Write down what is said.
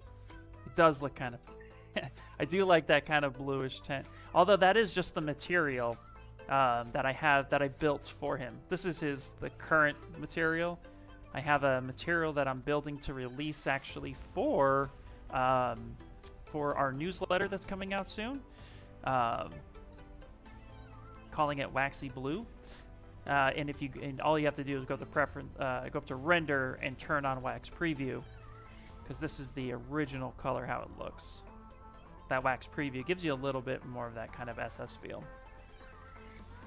It does look kind of... I do like that kind of bluish tint. Although that is just the material that I built for him. This is the current material. I have a material that I'm building to release actually for our newsletter that's coming out soon. Calling it Waxy Blue. And all you have to do is go up to render and turn on wax preview, because this is the original color how it looks. That wax preview gives you a little bit more of that kind of SS feel.